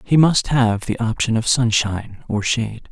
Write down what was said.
he must have the option of sunshine or shade.